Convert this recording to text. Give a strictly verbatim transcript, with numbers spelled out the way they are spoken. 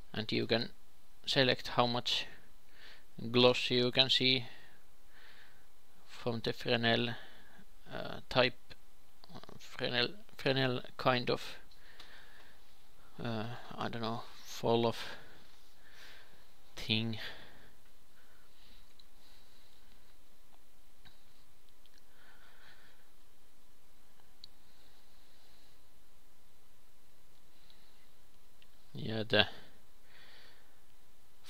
and you can select how much gloss you can see from the Fresnel uh, type, Fresnel, Fresnel kind of, uh, I don't know, fall of thing. Yeah, the